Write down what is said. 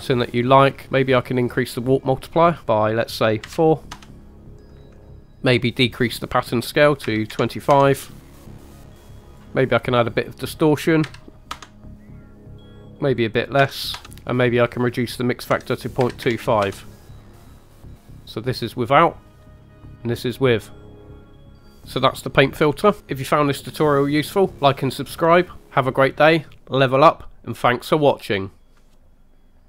that you like. Maybe I can increase the warp multiplier by, let's say, 4. Maybe decrease the pattern scale to 25. Maybe I can add a bit of distortion. Maybe a bit less. And maybe I can reduce the mix factor to 0.25. So this is without, and this is with. So that's the paint filter. If you found this tutorial useful, like and subscribe. Have a great day, level up, and thanks for watching.